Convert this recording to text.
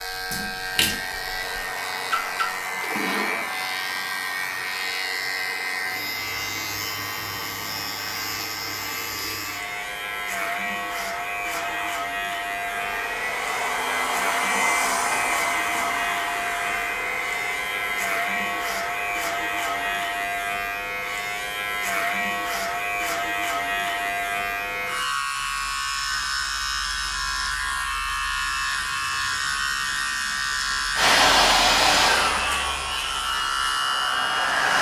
(no speech)